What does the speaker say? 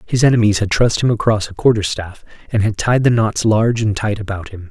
His enemies had trussed him across a quarterstaff and had tied the knots large and tight about him.